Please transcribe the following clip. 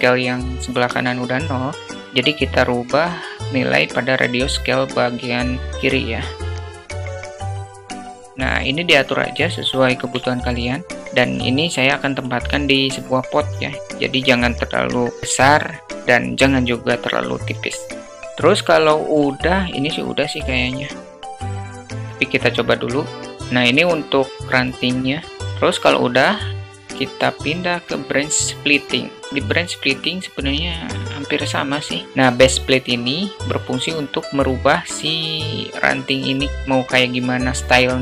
scale yang sebelah kanan udah 0, jadi kita rubah nilai pada radio scale bagian kiri ya. Nah, ini diatur aja sesuai kebutuhan kalian, dan ini saya akan tempatkan di sebuah pot ya, jadi jangan terlalu besar dan jangan juga terlalu tipis. Terus kalau udah, ini sih udah sih kayaknya, tapi kita coba dulu. Nah, ini untuk rantingnya. Terus kalau udah, kita pindah ke branch splitting. Di branch splitting sebenarnya hampir sama sih. Nah, base split ini berfungsi untuk merubah si ranting ini mau kayak gimana style